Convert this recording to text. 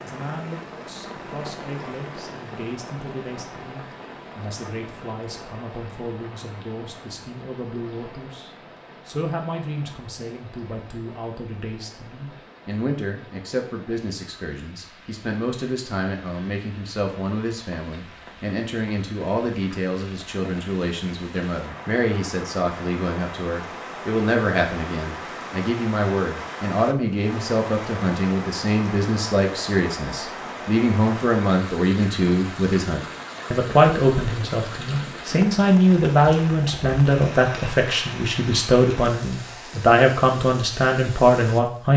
The man looks across Great Lakes and gazed into the destiny, and as the great flies come upon four wings of doors to steam over blue waters, so have my dreams come sailing 2 by 2 out of the days to be. In winter, except for business excursions, he spent most of his time at home making himself one with his family and entering into all the details of his children's relations with their mother. "Mary," he said softly, going up to her, "it will never happen again. I give you my word." In autumn he gave himself up to hunting with the same business-like seriousness, leaving home for a month or even 2 with his hunt. He never quite opened himself to me, since I knew the value and splendor of that affection which he bestowed upon me, but I have come to understand and pardon what I